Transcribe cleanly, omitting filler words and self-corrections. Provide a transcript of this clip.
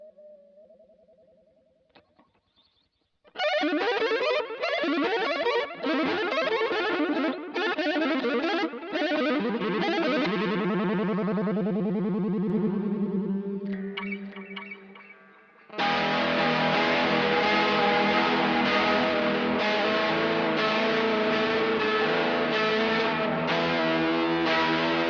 (no speech)